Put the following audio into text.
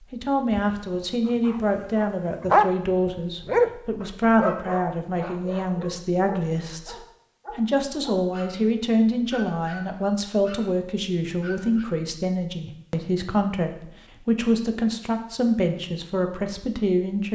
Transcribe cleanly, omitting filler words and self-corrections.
He told me afterwards he nearly broke down about the 3 daughters, but was rather proud of making the youngest the ugliest. And just as always he returned in July and at once fell to work as usual with increased energy. His contract, which was to construct some benches for a Presbyterian church.